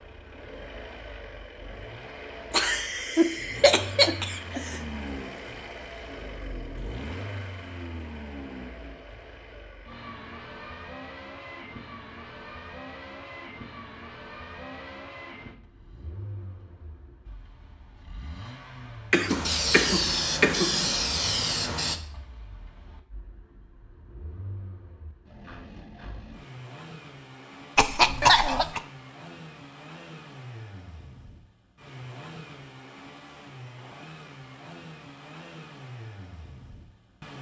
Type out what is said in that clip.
(no speech)